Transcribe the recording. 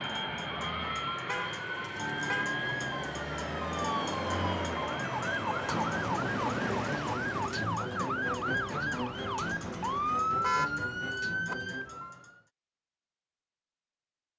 (no speech)